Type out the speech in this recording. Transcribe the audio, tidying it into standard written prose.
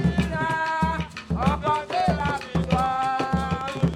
(no speech)